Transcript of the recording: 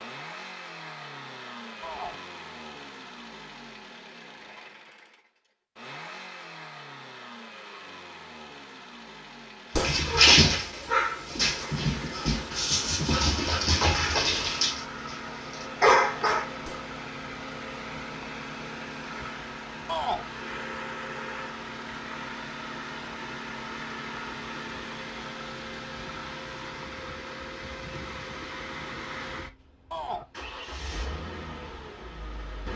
(no speech)